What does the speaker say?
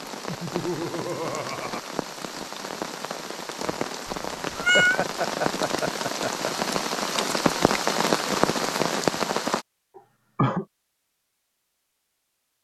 (no speech)